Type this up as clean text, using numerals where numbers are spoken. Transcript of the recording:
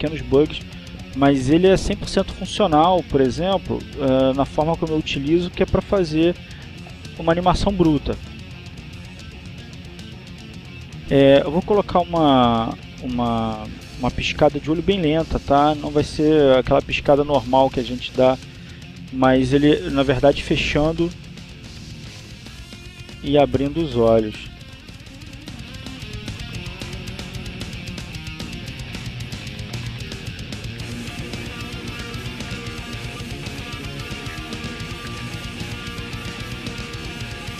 pequenos bugs, mas ele é 100% funcional, por exemplo, na forma como eu utilizo, que é para fazer uma animação bruta. Eu vou colocar uma piscada de olho bem lenta, tá? Não vai ser aquela piscada normal que a gente dá, mas ele, na verdade, fechando e abrindo os olhos.